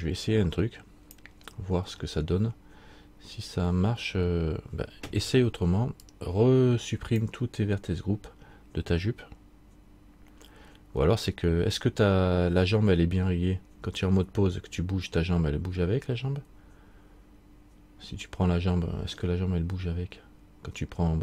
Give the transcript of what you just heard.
Je vais essayer un truc, voir ce que ça donne. Si ça marche, essaye autrement. Resupprime tous tes vertex group de ta jupe. Ou alors c'est que, est-ce que la jambe elle est bien rayée? Quand tu es en mode pause, que tu bouges ta jambe, elle bouge avec la jambe? Si tu prends la jambe, est-ce que la jambe elle bouge avec? Quand tu prends